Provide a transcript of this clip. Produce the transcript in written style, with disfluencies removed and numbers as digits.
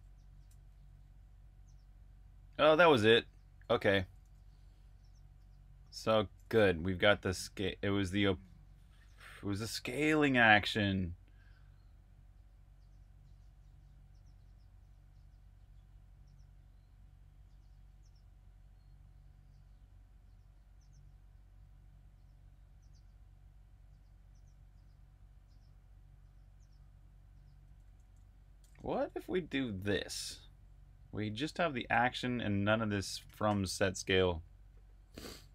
Oh, that was it. Okay. So good. We've got the scale. It was a scaling action. What if we do this? We just have the action and none of this from set scale.